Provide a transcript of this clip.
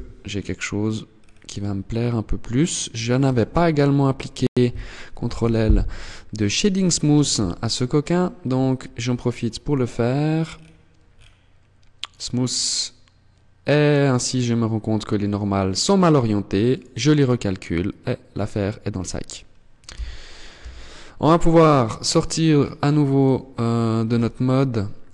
j'ai quelque chose qui va me plaire un peu plus. Je n'avais pas également appliqué CTRL-L de Shading Smooth à ce coquin, donc j'en profite pour le faire. Smooth, et ainsi je me rends compte que les normales sont mal orientées, je les recalcule et l'affaire est dans le sac. On va pouvoir sortir à nouveau de notre mode